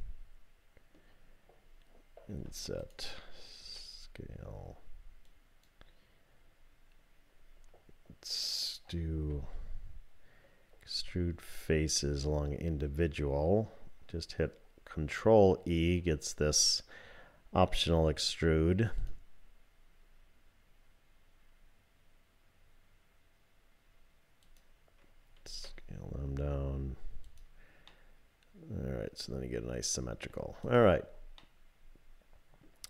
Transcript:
Inset scale. Let's do extrude faces along individual. Just hit Control E, gets this optional extrude. Scale them down. All right, so then you get a nice symmetrical. All right.